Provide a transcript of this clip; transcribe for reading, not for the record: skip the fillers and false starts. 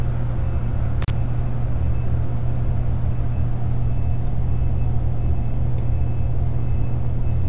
(no speech)